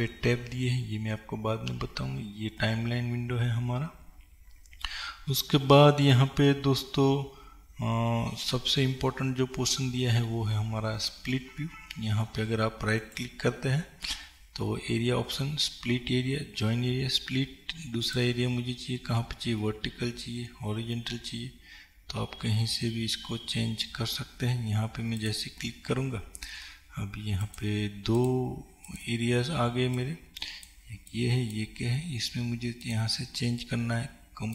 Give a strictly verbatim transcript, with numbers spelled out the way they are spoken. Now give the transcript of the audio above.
Tab दिए हैं, ये मैं आपको बाद में बताऊंगा। ये टाइमलाइन विंडो है हमारा। उसके बाद यहाँ पे दोस्तों आ, सबसे इम्पोर्टेंट जो पोर्शन दिया है वो है हमारा स्प्लिट व्यू। यहाँ पे अगर आप राइट क्लिक करते हैं तो area option, split area, join area, split. दूसरा एरिया मुझे चाहिए कहाँ पे चाहिए, वर्टिकल चाहिए, हॉरिजॉन्टल चाहिए, तो आप कहीं से भी इसको चेंज कर सकते हैं। यहाँ पे मैं जैसे क्लिक करूँगा अभी यहाँ पे दो एरियाज आ गए मेरे, एक ये है, ये क्या है, इसमें मुझे यहाँ से चेंज करना है